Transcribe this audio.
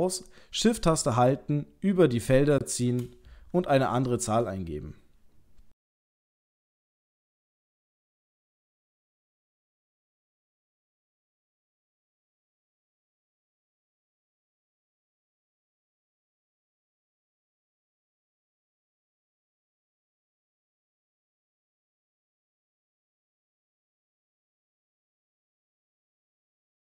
Shift-Taste halten, über die Felder ziehen und eine andere Zahl eingeben.